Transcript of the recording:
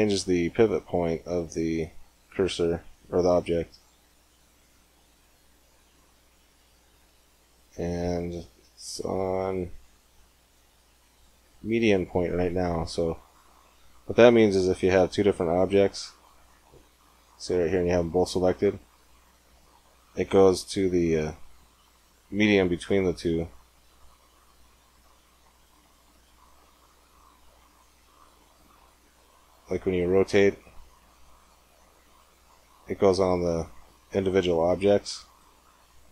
changes the pivot point of the cursor or the object. And it's on median point right now. So what that means is if you have two different objects, say right here, and you have them both selected, it goes to the median between the two. Like when you rotate, it goes on the individual objects.